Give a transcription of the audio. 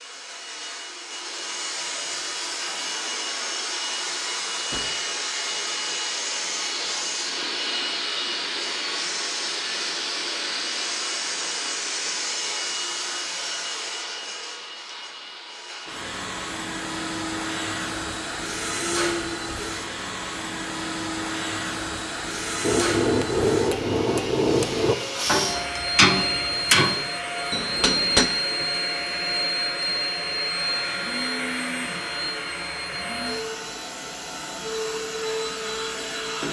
(no speech)